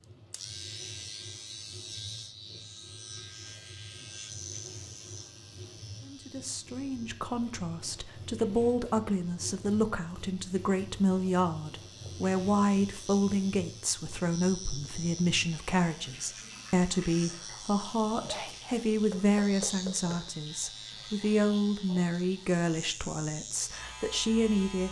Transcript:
A strange contrast to the bald ugliness of the lookout into the great mill yard, where wide folding gates were thrown open for the admission of carriages, there to be her heart heavy with various anxieties, with the old merry girlish toilettes that she and Edith